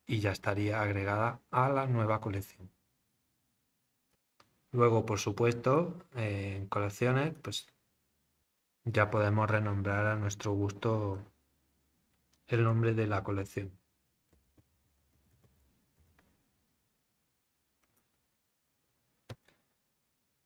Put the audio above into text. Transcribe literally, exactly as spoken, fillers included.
y ya estaría agregada a la nueva colección. Luego, por supuesto, eh, en colecciones, pues ya podemos renombrar a nuestro gusto el nombre de la colección.